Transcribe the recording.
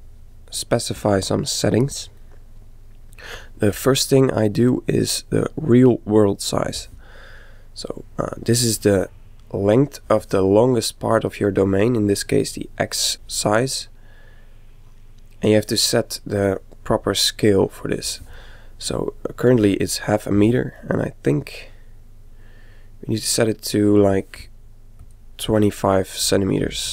specify some settings. The first thing I do is the real world size. So this is the length of the longest part of your domain, in this case the X size, and you have to set the proper scale for this. So currently it's 0.5 meter, and I think we need to set it to like 25 centimeters.